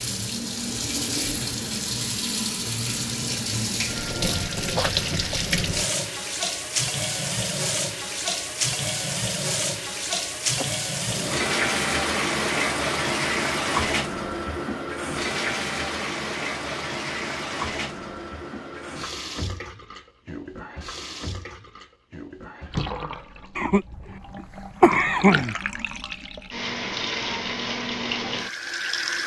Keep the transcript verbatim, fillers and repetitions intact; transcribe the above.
Hmm.